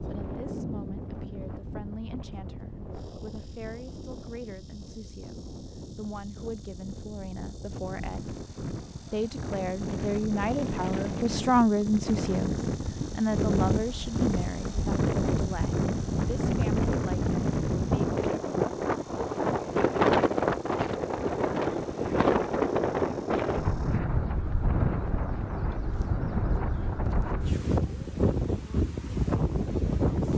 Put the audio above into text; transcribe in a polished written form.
But at this moment appeared the friendly enchanter, with a fairy still greater than Soussio, the one who had given Florina the 4 eggs. They declared that their united power was stronger than Soussio's, and that the lovers should be married without further delay. This family likeness